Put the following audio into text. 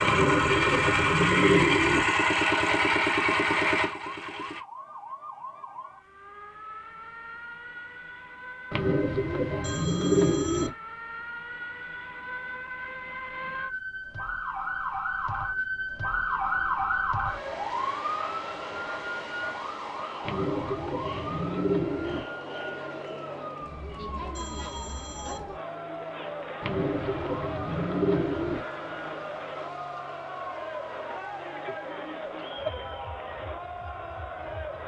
(no speech)